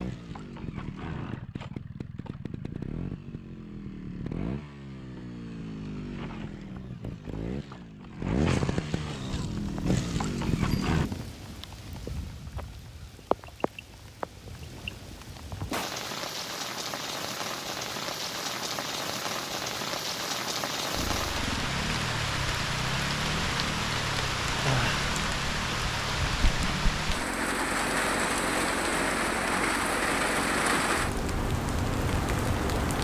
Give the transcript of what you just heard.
(no speech)